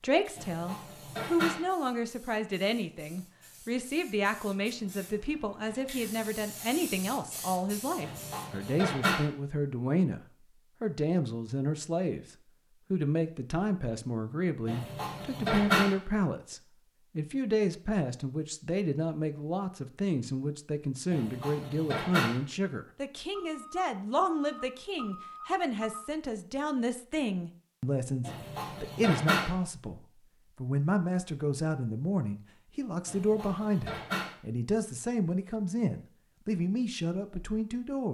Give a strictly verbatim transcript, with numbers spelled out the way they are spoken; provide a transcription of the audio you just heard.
Drakestail, who was no longer surprised at anything, received the acclamations of the people as if he had never done anything else all his life. Her days were spent with her duenna, her damsels and her slaves, who, to make the time pass more agreeably, took to pampering their palates. A few days passed in which they did not make lots of things in which they consumed a great deal of honey and sugar. The king is dead. Long live the king. Heaven has sent us down this thing. Lessons, but it is not possible. For when my master goes out in the morning, he locks the door behind him, and he does the same when he comes in, leaving me shut up between two doors.